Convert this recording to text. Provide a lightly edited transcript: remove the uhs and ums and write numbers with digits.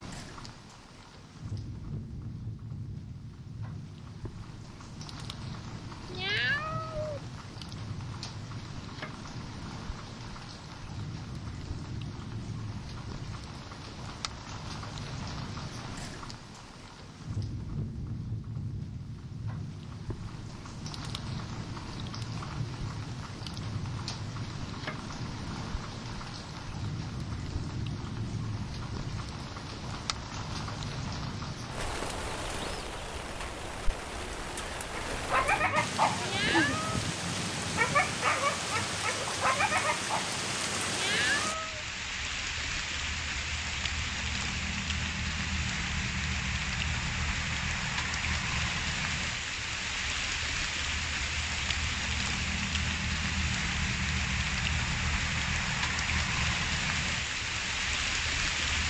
(no speech)